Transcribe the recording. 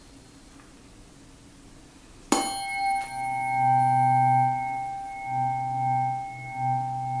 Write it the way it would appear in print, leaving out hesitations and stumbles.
(no speech)